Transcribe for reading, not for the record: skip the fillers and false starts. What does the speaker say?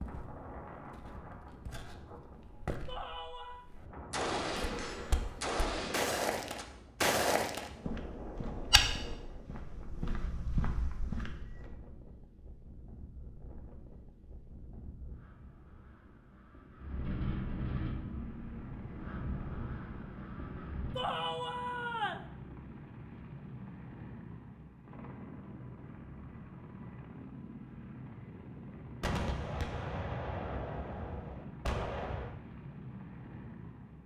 (no speech)